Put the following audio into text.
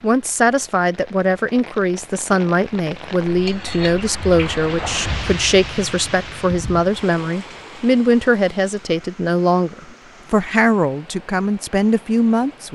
Once satisfied that whatever inquiries the son might make would lead to no disclosure which could shake his respect for his mother's memory, Midwinter had hesitated no longer. For Harold to come and spend a few months